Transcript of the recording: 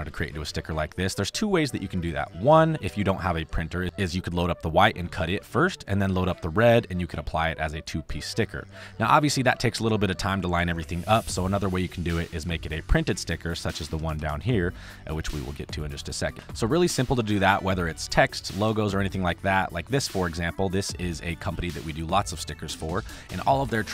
to create into a sticker like this. There's two ways that you can do that. One, if you don't have a printer, is you could load up the white and cut it first, and then load up the red and you can apply it as a 2-piece sticker. Now obviously that takes a little bit of time to line everything up, so another way you can do it is make it a printed sticker, such as the one down here, which we will get to in just a second. So really simple to do that, whether it's text, logos, or anything like that. Like this, for example, this is a company that we do lots of stickers for, and all of their